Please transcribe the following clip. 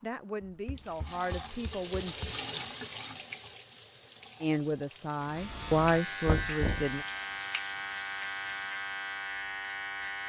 That wouldn't be so hard if people wouldn't. And with a sigh, wise sorceress did not.